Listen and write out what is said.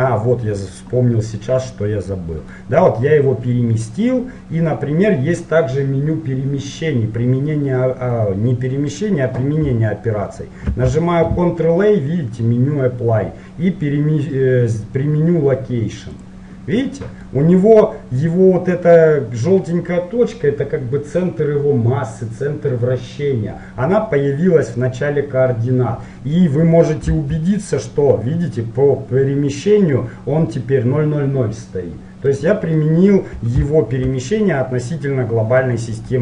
Вот я вспомнил сейчас, что я забыл. Да, вот я его переместил. И, например, есть также меню перемещений. Применение, не перемещение, а применение операций. Нажимаю Ctrl-A, видите, меню Apply. И применю Location. Видите, у него его вот эта желтенькая точка, это как бы центр его массы, центр вращения. Она появилась в начале координат. И вы можете убедиться, что, видите, по перемещению он теперь 0,00 стоит. То есть я применил его перемещение относительно глобальной системы.